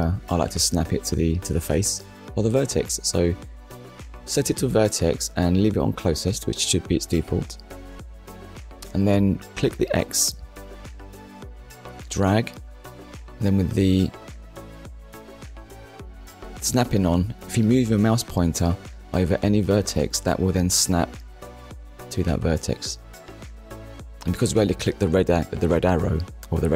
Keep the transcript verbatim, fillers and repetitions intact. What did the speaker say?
uh, I like to snap it to the to the face or the vertex. So set it to vertex and leave it on closest, which should be its default, and then click the X, drag, and then with the snapping on, if you move your mouse pointer over any vertex, that will then snap to that vertex. And because we only click the red the red arrow or the